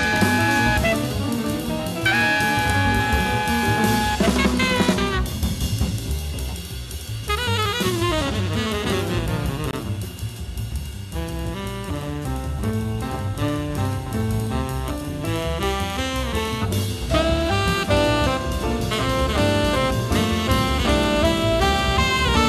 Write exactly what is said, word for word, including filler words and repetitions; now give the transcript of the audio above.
(no speech)